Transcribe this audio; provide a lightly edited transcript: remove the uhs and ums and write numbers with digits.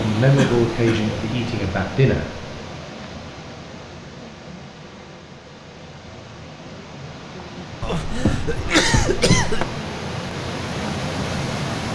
memorable occasion of the eating of that dinner.